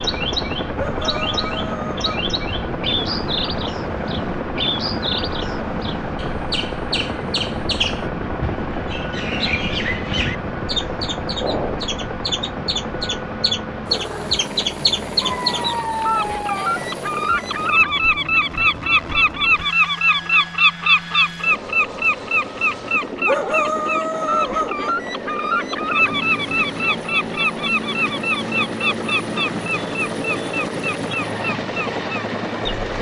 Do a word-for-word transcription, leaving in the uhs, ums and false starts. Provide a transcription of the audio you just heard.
(no speech)